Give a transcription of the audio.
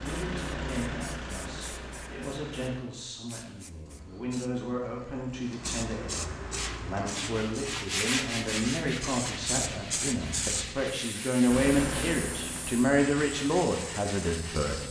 It was a gentle summer evening. The windows were open to the tender air. Lamps were lit within, and a merry party sat at dinner. Expect she's going away materially to marry the rich lord, hazarded Bert.